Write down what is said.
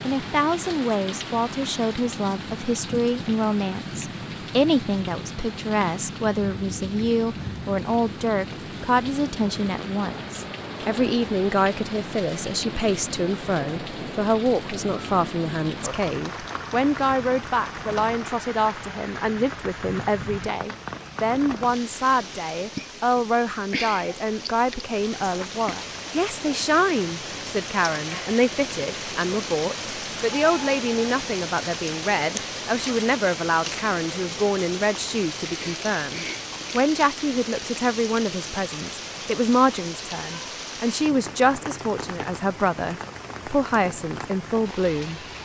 In 1,000 ways Walter showed his love of history and romance. Anything that was picturesque, whether it was a view or an old dirk, caught his attention at once. Every evening Guy could hear Phyllis as she paced to and fro, for her walk was not far from the hermit's cave. When Guy rode back, the lion trotted after him and lived with him every day. Then one sad day, Earl Rohan died and Guy became Earl of Warwick. "Yes, they shine," said Karen, and they fitted and were bought. But the old lady knew nothing about their being red, else she would never have allowed Karen to have gone in red shoes to be confirmed. When Jackie had looked at every one of his presents, it was Marjorie's turn, and she was just as fortunate as her brother, Paul Hyacinth in full bloom.